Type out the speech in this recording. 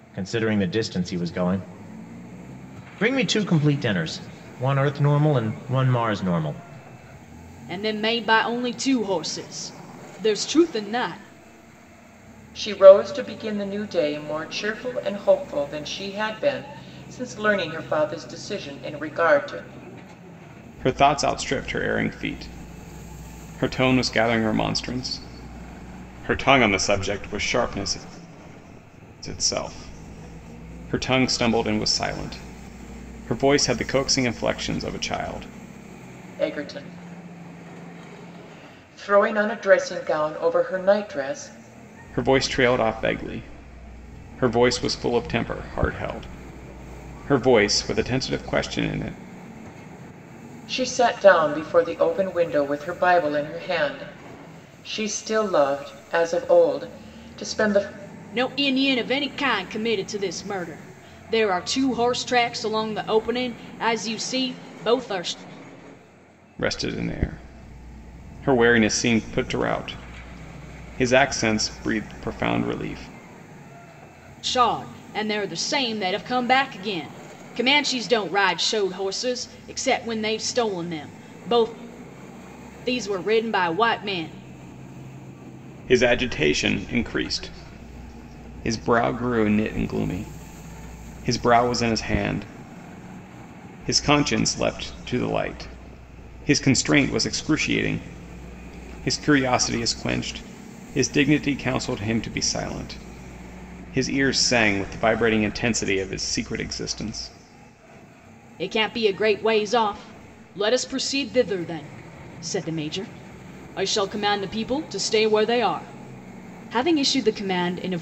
considering the distance he was going. Bring me 2 complete dinners. 1 Earth normal and 1 Mars normal. And then made by only 2 horses. There's truth in that. She rose to begin the new day more cheerful and hopeful than she had been since learning her father's decision in regard to. Her thoughts outstripped her erring feet. Her tone was gathering remonstrance. Her tongue on the subject was sharpness itself. Her tongue stumbled and was silent. Her voice had the coaxing inflections of a child. Egerton. Throwing on a dressing gown over her nightdress. Her voice trailed off vaguely. Her voice was full of temper, hard-held. Her voice, with a tentative question in it. She sat down before the open window with her Bible in her hand. She still loved, as of old, to spend the... No Indian of any kind committed to this murder. There are 2 horse tracks along the opening. As you see, both are... rested in the air. Her wariness seemed put to rout. His accents breathed profound relief. Shod, and they're the same that have come back again. Comanches don't ride shod horses, except when they've stolen them. Both these were ridden by white men. His agitation increased. His brow grew knit and gloomy. His brow was in his hand. His conscience leapt to the light. His constraint was excruciating. His curiosity is quenched. His dignity counseled him to be silent. His ears sang with the vibrating intensity of his secret existence. It can't be a great ways off. Let us proceed thither, then, said the Major. I shall command the people to stay where they are. Having issued the command in a